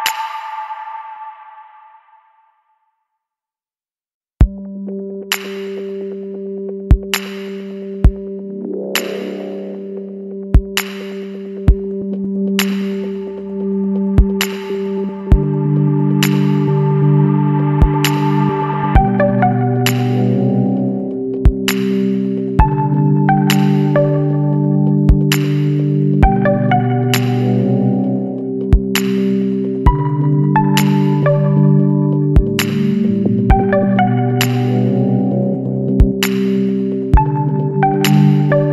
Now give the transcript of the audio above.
(no speech)